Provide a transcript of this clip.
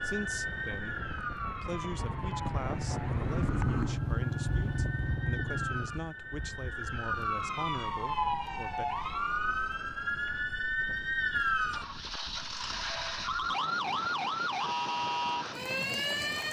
Since then, pleasures of each class and the life of each are in dispute, and the question is not which life is more or less honorable, or better.